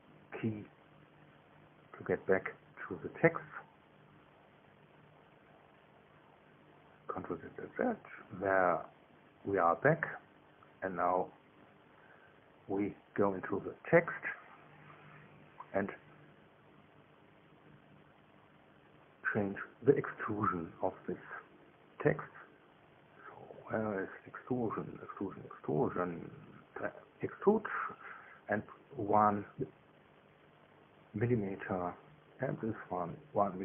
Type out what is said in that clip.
key to get back to the text. Ctrl-Z. There we are back, and now we go into the text and change the extrusion of this text. So where is extrusion? Extrude, and 1 millimeter, and this one 1